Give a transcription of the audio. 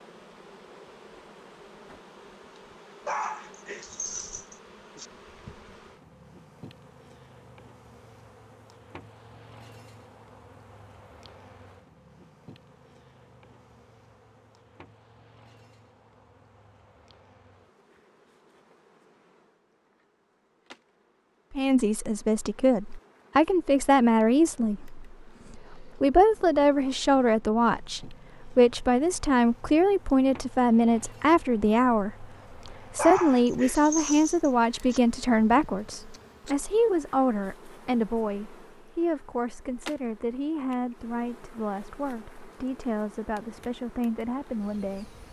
Pansies as best he could. I can fix that matter easily. We both looked over his shoulder at the watch, which by this time clearly pointed to 5 minutes after the hour. Suddenly, we saw the hands of the watch begin to turn backwards. As he was older and a boy, he of course considered that he had the right to the last word. Details about the special thing that happened one day